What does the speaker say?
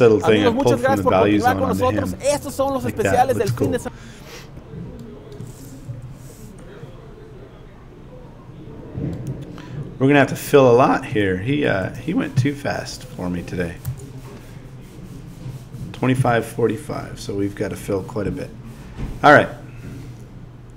Amigos, muchas gracias por continuar con nosotros. Estos son los especiales del fin de semana. We're gonna have to fill a lot here. He went too fast for me today. 25.45, so we've got to fill quite a bit. All right.